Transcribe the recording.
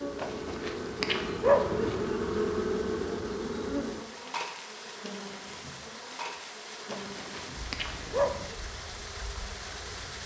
(no speech)